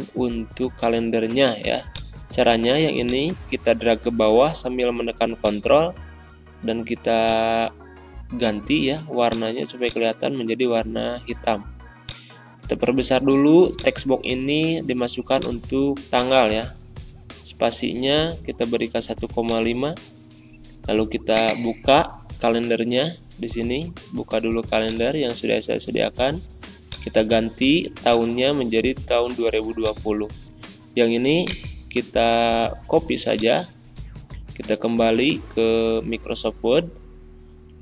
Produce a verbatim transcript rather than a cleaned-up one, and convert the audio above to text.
untuk kalendernya ya. Caranya yang ini kita drag ke bawah sambil menekan kontrol dan kita ganti ya warnanya supaya kelihatan menjadi warna hitam. Kita perbesar dulu text box ini, dimasukkan untuk tanggal ya. Spasinya kita berikan satu koma lima. Lalu kita buka kalendernya di sini. Buka dulu kalender yang sudah saya sediakan. Kita ganti tahunnya menjadi tahun dua ribu dua puluh. Yang ini kita copy saja. Kita kembali ke Microsoft Word.